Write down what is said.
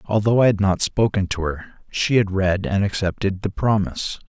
Although I had not spoken to her, she had read and accepted the promise.